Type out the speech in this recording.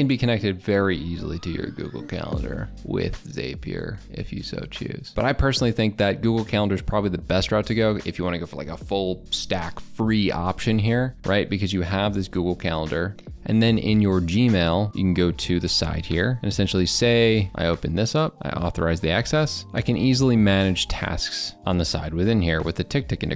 and be connected very easily to your Google Calendar with Zapier if you so choose. But I personally think that Google Calendar is probably the best route to go if you want to go for like a full stack free option here, right? Because you have this Google Calendar, and then in your Gmail, you can go to the side here and essentially say, I open this up, I authorize the access. I can easily manage tasks on the side within here with the TickTick integration.